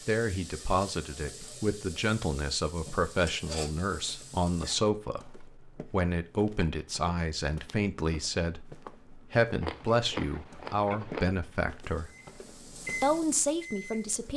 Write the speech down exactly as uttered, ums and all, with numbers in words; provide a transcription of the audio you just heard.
There he deposited it, with the gentleness of a professional nurse, on the sofa, when it opened its eyes and faintly said, "Heaven bless you, our benefactor." Go and save me from disappearing.